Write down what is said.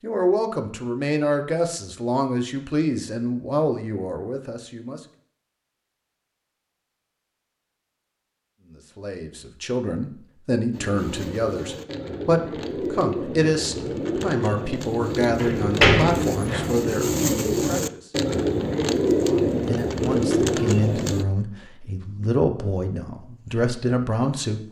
You are welcome to remain our guests as long as you please, and while you are with us, you must be the slaves of children. Then he turned to the others. But come, it is time our people were gathering on the platforms for their practice. And at once there came into the room a little boy now, dressed in a brown suit,